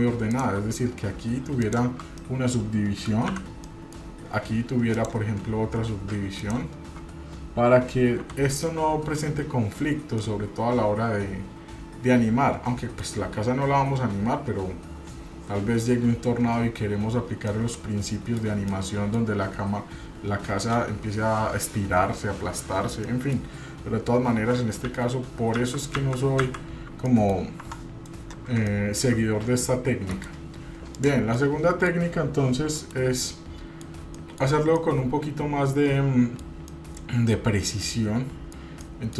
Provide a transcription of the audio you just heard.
ordenada, es decir, que aquí tuviera una subdivisión, aquí tuviera por ejemplo otra subdivisión, para que esto no presente conflictos, sobre todo a la hora de animar, aunque pues la casa no la vamos a animar, pero tal vez llegue un tornado y queremos aplicar los principios de animación donde la casa empiece a estirarse, a aplastarse, en fin. Pero de todas maneras, en este caso, por eso es que no soy como seguidor de esta técnica. Bien, la segunda técnica entonces es hacerlo con un poquito más de precisión. Entonces